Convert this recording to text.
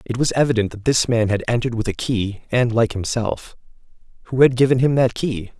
It was evident that this man had entered with a key, and like himself. Who had given him that key?